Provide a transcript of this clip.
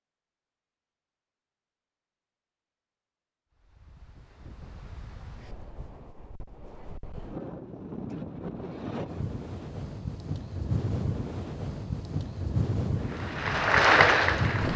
(no speech)